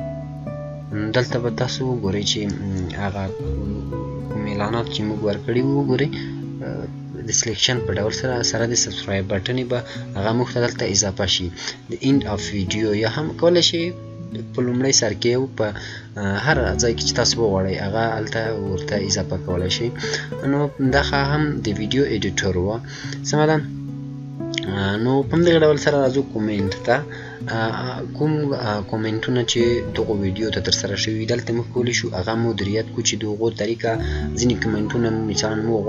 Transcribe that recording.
دلته به تاسو وګورئ چې هغه اعلانات چې موږ ورکړي وو وګورئ د سلیکشن په ډول سره د سبسکرایب بټن به هغه موږ ته دلته اضافه شي د اینډ اف ویډیو یا هم کولی شئ په لومړي سر کې په هر ځای کې چې تاسو وغواړئ هغه هلته ورته اضافه کولی شئ. نو دغه هم د ویډیو ایډیټور وه سمه ده. نو په همدغه ډول سره راځو کومنټ ته. کوم کومنټونه چې دغه ویډیو ته ترسره شوي دلته موږ کولی شو هغه مدیریت کړو چې د هغو طریقه ځینې کومنټونه مثلا موږ